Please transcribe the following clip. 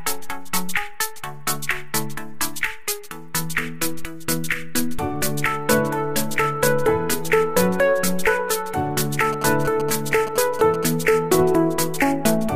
(no speech)